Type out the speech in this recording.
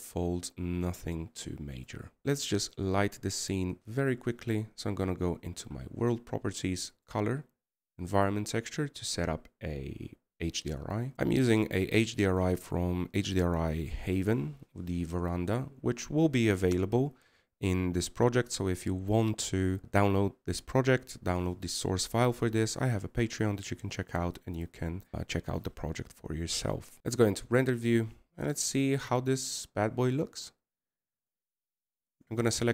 fold, nothing too major. Let's just light the scene very quickly. So I'm going to go into my world properties, color, environment texture to set up a HDRI. I'm using a HDRI from HDRI Haven, the Veranda, which will be available in this project. So if you want to download this project, download the source file for this, I have a Patreon that you can check out, and you can check out the project for yourself. Let's go into render view and let's see how this bad boy looks. I'm going to select